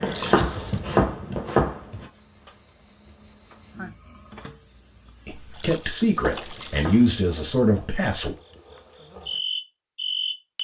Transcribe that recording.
Kept secret and used as a sort of password.